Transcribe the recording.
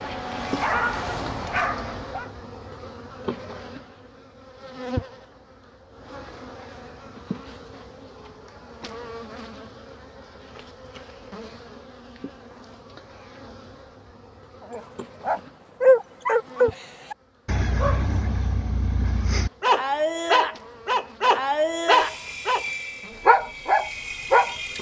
(no speech)